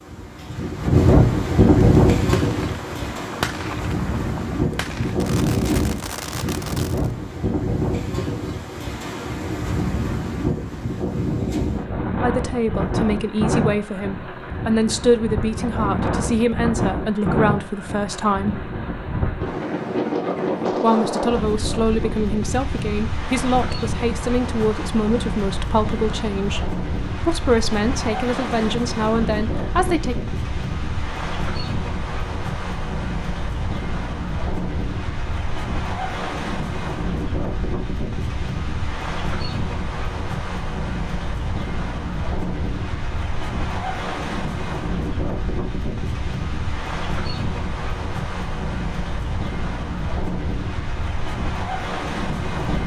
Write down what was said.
By the table to make an easy way for him, and then stood with a beating heart to see him enter and look around for the first time. While Mr. Tulliver was slowly becoming himself again, his lot was hastening towards its moment of most palpable change. Prosperous men take a little vengeance now and then, as they take...